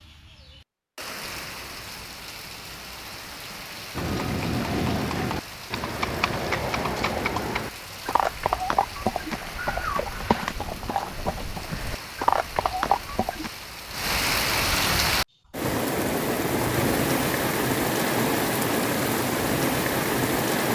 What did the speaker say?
(no speech)